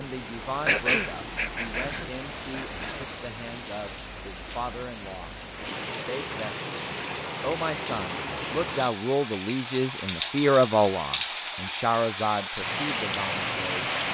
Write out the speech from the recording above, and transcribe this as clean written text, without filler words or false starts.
When the divan broke up, we went in to kiss the hands of his father-in-law. Spake Bessie, O my son, look thou rule the lieges in the fear of Allah. And Shahrazad perceived the dawn of day